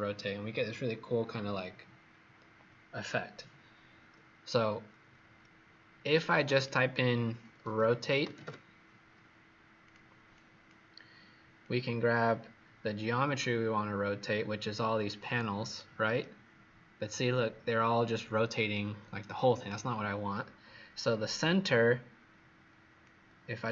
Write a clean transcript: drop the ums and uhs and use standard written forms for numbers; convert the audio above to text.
rotate, and we get this really cool kind of like effect. So if I just type in rotate, we can grab the geometry we want to rotate, which is all these panels, right? But see, look, they're all just rotating like the whole thing. That's not what I want. So the center, if I